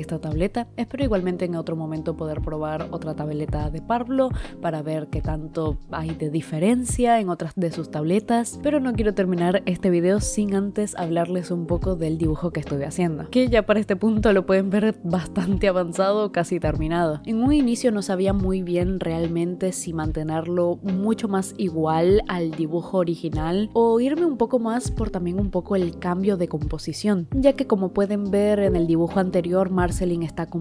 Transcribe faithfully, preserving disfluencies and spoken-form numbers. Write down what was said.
esta tableta. Espero igualmente en otro momento poder probar otra tableta de Parblo para ver qué tanto hay de diferencia en otras de sus tabletas, pero no quiero terminar este video sin antes hablarles un poco del dibujo que estoy haciendo, que ya para este punto lo pueden ver bastante avanzado, casi terminado. En un inicio no sabía muy bien realmente si mantenerlo mucho más igual al dibujo original o irme un poco más por también un poco el cambio de composición, ya que como pueden ver en el dibujo anterior, Marceline está